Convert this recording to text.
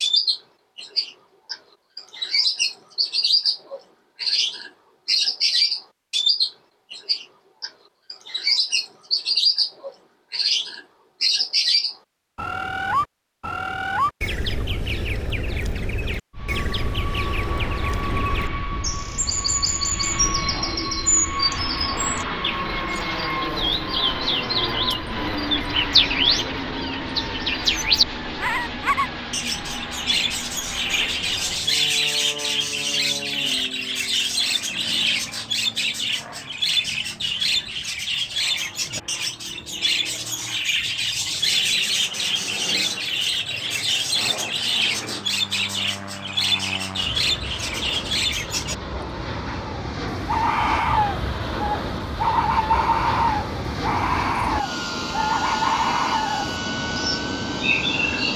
(no speech)